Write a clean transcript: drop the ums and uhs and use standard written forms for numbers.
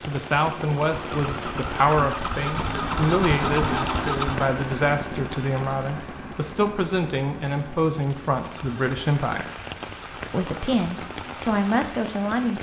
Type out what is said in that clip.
To the south and west was the power of Spain, humiliated, it is true, by the disaster to the Armada, but still presenting an imposing front to the British Empire. With a pin, so I must go to London